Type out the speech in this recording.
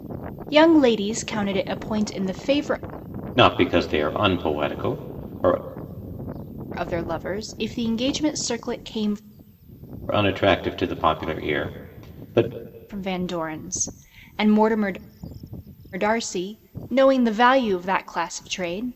Young ladies counted it a point in the favor, not because they are unpoetical, or of their lovers, if the engagement circlet came unattractive to the popular ear, but from Van Doren's. And Mortimer Darcy, knowing the value of that class of trade,